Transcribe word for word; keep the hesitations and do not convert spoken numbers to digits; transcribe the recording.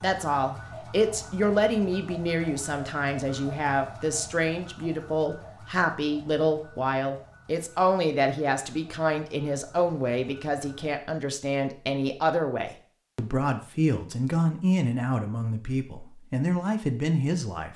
That's all. It's you're letting me be near you sometimes as you have this strange, beautiful, happy little while. It's only that he has to be kind in his own way because he can't understand any other way. Broad fields and gone in and out among the people, and their life had been his life.